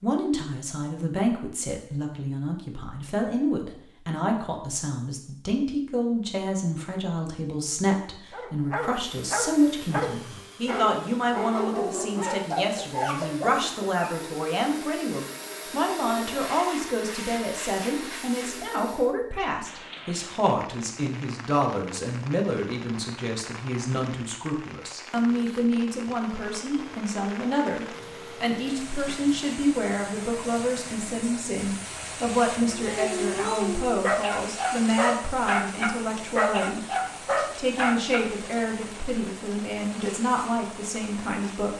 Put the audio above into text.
One entire side of the banquet set, luckily unoccupied, fell inward, and I caught the sound as the dainty gold chairs and fragile tables snapped and were crushed as so much came. He thought you might want to look at the scenes taken yesterday, and he rushed the laboratory and the pretty room. My monitor always goes to bed at 7, and it's now 1:15. His heart is in his dollars, and Millard even suggests that he is none too scrupulous. Meet the needs of one person and some of another, and each person should beware of the book lovers and setting sin, of what Mr. Edgar Allan Poe calls the mad pride of intellectuality, taking the shape of arrogant pity for the man who does not like the same kind of book.